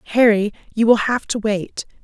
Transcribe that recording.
Harry, you will have to wait.